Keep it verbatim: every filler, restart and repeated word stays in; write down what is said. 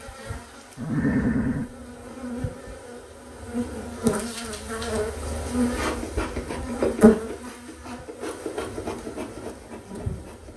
(no speech)